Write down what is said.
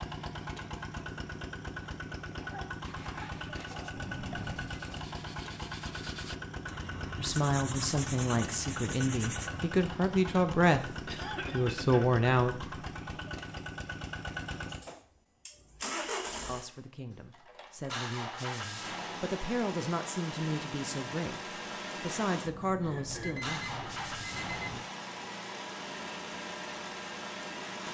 Her smile was something like secret envy. He could hardly draw breath. He was so worn out. Loss for the kingdom, said Louis coldly. But the peril does not seem to me to be so great. Besides, the cardinal is still young.